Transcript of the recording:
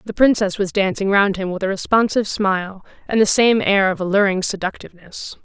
The princess was dancing round him with a responsive smile and the same air of alluring seductiveness.